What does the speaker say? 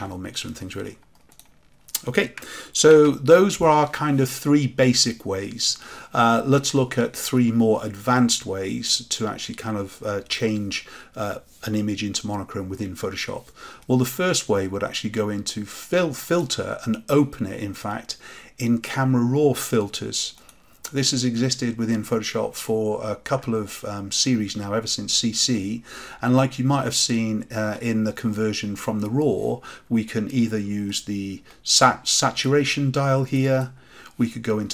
channel mixer and things really. Okay, so those were our kind of 3 basic ways. Let's look at 3 more advanced ways to actually kind of change an image into monochrome within Photoshop. Well, the first way would actually go into filter and open it, in fact, in Camera Raw filters. This has existed within Photoshop for a couple of series now, ever since CC, and like you might have seen in the conversion from the RAW, we can either use the saturation dial here, we could go into